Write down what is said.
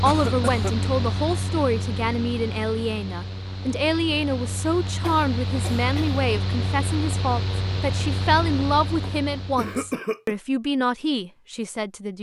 Oliver went and told the whole story to Ganymede and Aliena, and Aliena was so charmed with his manly way of confessing his faults that she fell in love with him at once. "If you be not he," she said to the Duke,